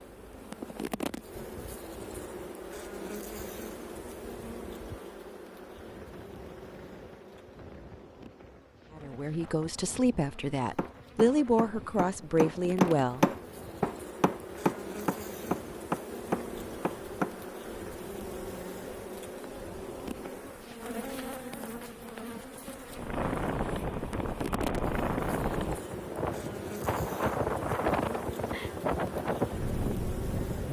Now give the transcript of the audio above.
Where he goes to sleep after that. Lily bore her cross bravely and well.